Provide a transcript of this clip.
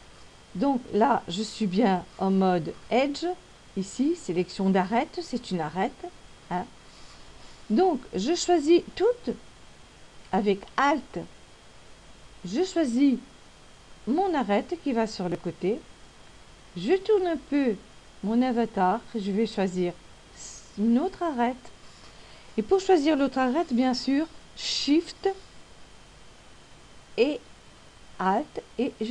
Donc là, je suis bien en mode Edge. Ici, sélection d'arête, c'est une arête. Hein. Donc, je choisis toutes avec Alt. Je choisis mon arête qui va sur le côté. Je tourne un peu mon avatar. Je vais choisir une autre arête. Et pour choisir l'autre arête, bien sûr, Shift et Alt et